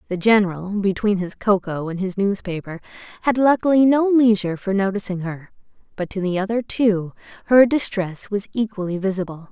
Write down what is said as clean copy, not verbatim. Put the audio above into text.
The general, between his cocoa and his newspaper, had luckily no leisure for noticing her, but to the other two her distress was equally visible.